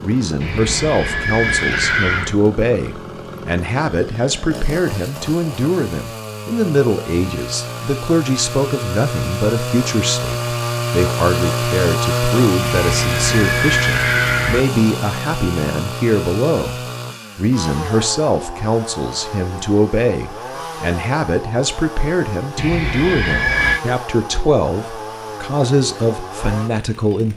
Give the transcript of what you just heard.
Reason herself counsels him to obey, and habit has prepared him to endure them. In the Middle Ages, the clergy spoke of nothing but a future state. They hardly cared to prove that a sincere Christian may be a happy man here below. Reason herself counsels him to obey, and habit has prepared him to endure them. Chapter 12, Causes of Fanatical